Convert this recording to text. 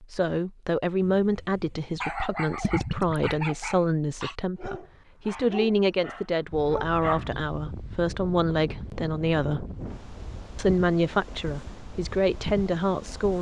So, though every moment added to his repugnance, his pride, and his sullenness of temper, he stood leaning against the dead wall hour after hour, first on one leg, then on the other. As a manufacturer, his great tender heart scorned